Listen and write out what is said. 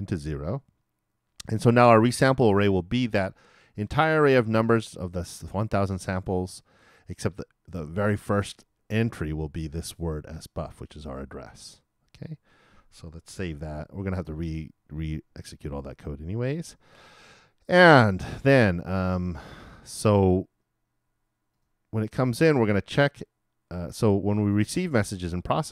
into 0. And so now our resample array will be that entire array of numbers of the 1,000 samples, except the very first entry will be this word sbuff, which is our address. Okay, so let's save that. We're going to have to re-execute all that code anyways. And then, so when it comes in, we're going to check. So when we receive messages in process,